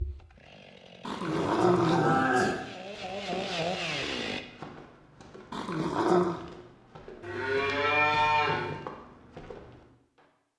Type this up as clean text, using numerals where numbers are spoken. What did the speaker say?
(no speech)